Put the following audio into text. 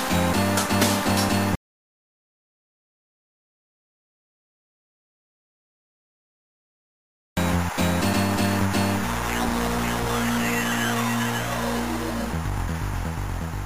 (no speech)